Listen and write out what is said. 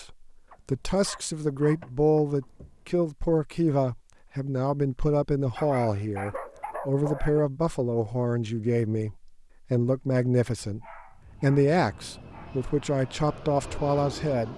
The tusks of the great bull that killed poor Kiva have now been put up in the hall here, over the pair of buffalo horns you gave me, and look magnificent. And the axe, with which I chopped off Twala's head,